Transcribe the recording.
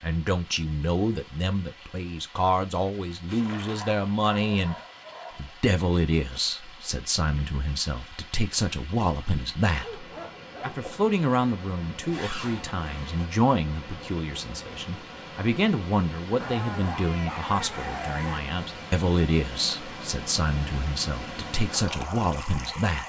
And don't you know that them that plays cards always loses their money, and the devil it is, said Simon to himself, to take such a walloping as that. After floating around the room 2 or 3 times, enjoying the peculiar sensation, I began to wonder what they had been doing at the hospital during my absence. Devil it is, said Simon to himself, to take such a walloping as that.